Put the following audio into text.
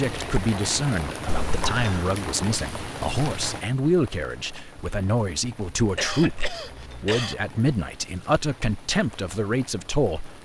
could be discerned about the time Rugg was missing. A horse and wheel carriage with a noise equal to a troop would, at midnight, in utter contempt of the rates of toll,